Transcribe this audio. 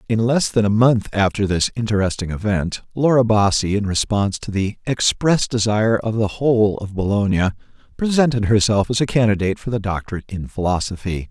In less than a month after this interesting event, Laura Bassi, in response to the expressed desire of the whole of Bologna, presented herself as a candidate for the doctorate in philosophy.